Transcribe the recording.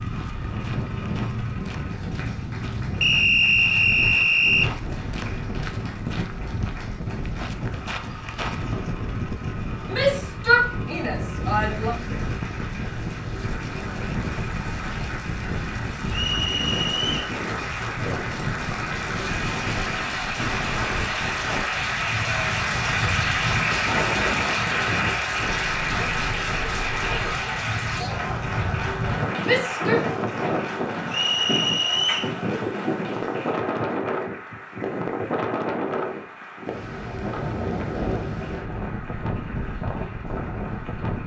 Mr. Penis, I'd like...